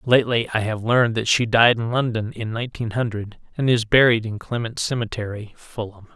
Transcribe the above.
Lately, I have learned that she died in London in 1900 and is buried in Clement Cemetery, Fulham.